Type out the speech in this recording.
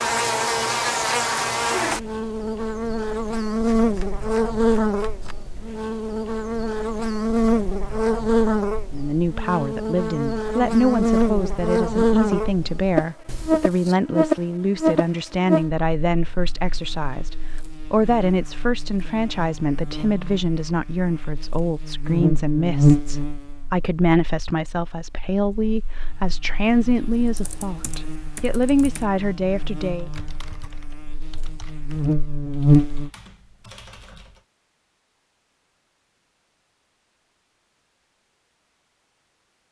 And the new power that lived in me. Let no one suppose that it is an easy thing to bear, the relentlessly lucid understanding that I then first exercised, or that in its first enfranchisement the timid vision does not yearn for its old screens and mists. I could manifest myself as palely, as transiently as a thought, yet living beside her day after day.